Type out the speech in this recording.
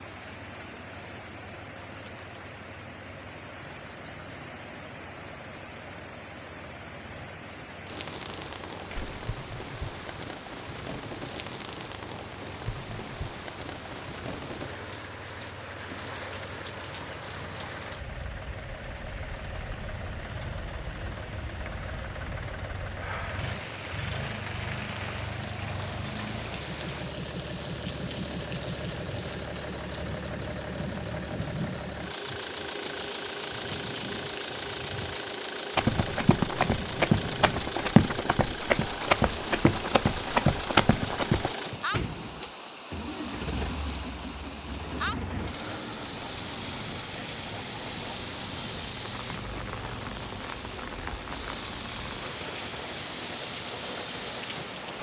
(no speech)